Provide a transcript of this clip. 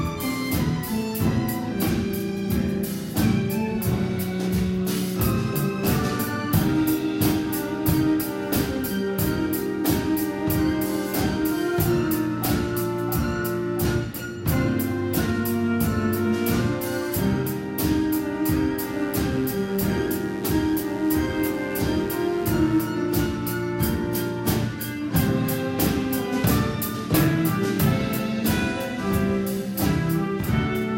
(no speech)